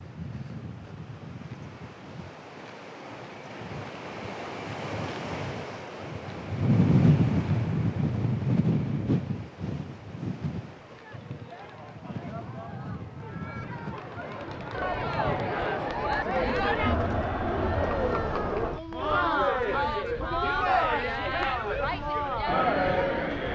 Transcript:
(no speech)